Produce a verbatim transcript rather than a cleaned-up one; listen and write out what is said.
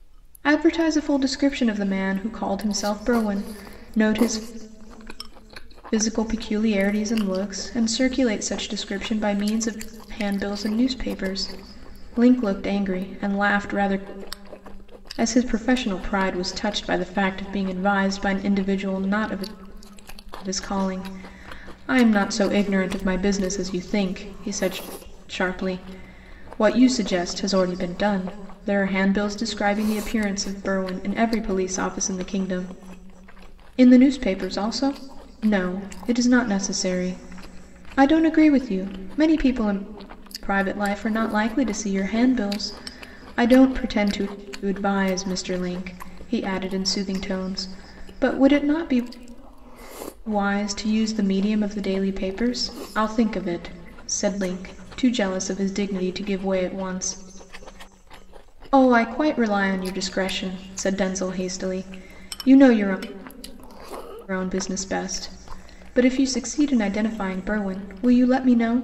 Advertise a full description of the man who called himself Berwin. Note his physical peculiarities and looks, and circulate such description by means of handbills and newspapers. Link looked angry, and laughed rather as his professional pride was touched by the fact of being advised by an individual not of his calling. "I am not so ignorant of my business as you think," he said sh sharply. "What you suggest has already been done. There are handbills describing the appearance of Berwin in every police office in the kingdom." "In the newspapers also?" "No, it is not necessary." "I don't agree with you. Many people in private life are not likely to see your handbills. I don't pretend to advise, Mister Link," he added in soothing tones, "but would it not be wise to use the medium of the daily papers?" "I'll think of it," said Link, too jealous of his dignity to give way at once. "Oh, I quite rely on your discretion," said Denzil hastily. "You know your own, your own business best. But if you succeed in identifying Berwin, will you let me know?"